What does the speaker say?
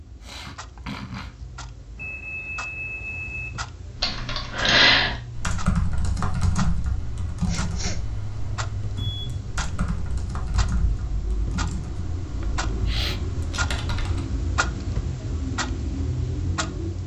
(no speech)